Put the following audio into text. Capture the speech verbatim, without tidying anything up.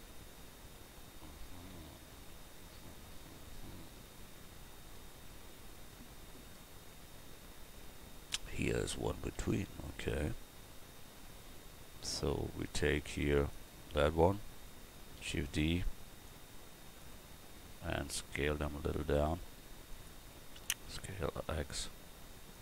He has one between, okay. So we take here that one, Shift D, and scale them a little down. Scale X.